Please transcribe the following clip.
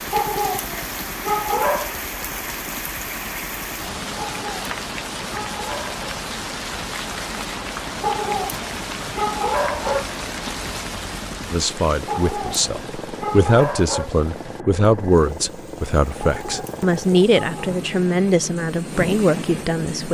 Satisfied with himself, without discipline, without words, without effects. Must need it after the tremendous amount of brain work you've done this week.